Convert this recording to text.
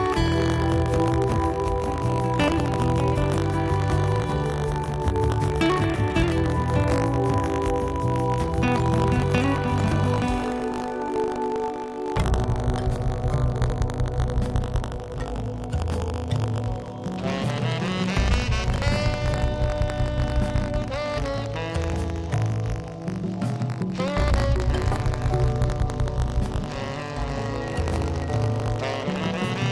(no speech)